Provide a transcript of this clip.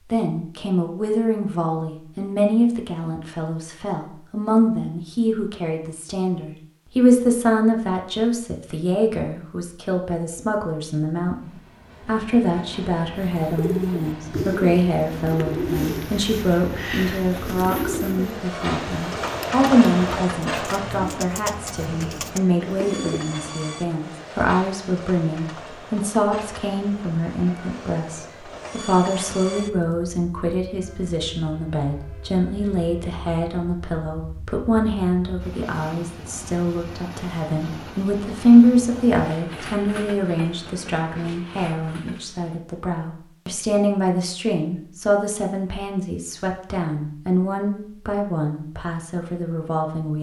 Then came a withering volley, and many of the gallant fellows fell, among them he who carried the standard. He was the son of that Joseph the Jaeger who was killed by the smugglers in the mountain. After that she bowed her head on her knees, her grey hair fell over them, and she broke into a paroxysm of weeping. All the men present plucked off their hats to him and made way for him as he advanced. Her eyes were brimming, and sobs came from her infant breast. The father slowly rose and quitted his position on the bed, gently laid the head on the pillow, put one hand over the eyes that still looked up to heaven, and with the fingers of the other tenderly arranged the straggling hair on each side of the brow. Standing by the stream, saw the 7 pansies swept down, and one by one pass over the revolving wheel.